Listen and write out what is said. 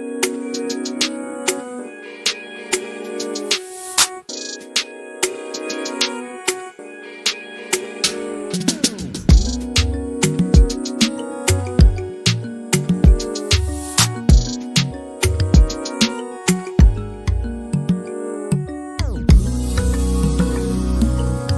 (no speech)